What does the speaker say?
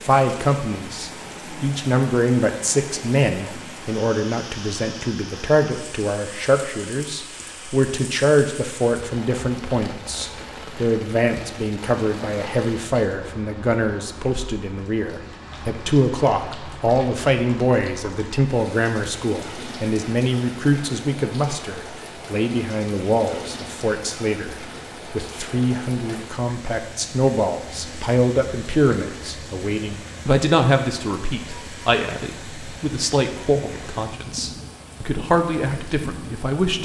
5 companies, each numbering but 6 men, in order not to present too big a target to our sharpshooters, were to charge the fort from different points, their advance being covered by a heavy fire from the gunners posted in the rear. At 2 o'clock, all the fighting boys of the Temple Grammar School, and as many recruits as we could muster, lay behind the walls of Fort Slater, with 300 compact snowballs piled up in pyramids, awaiting. But I did not have this to repeat, I added, with a slight qualm of conscience. I could hardly act differently if I wished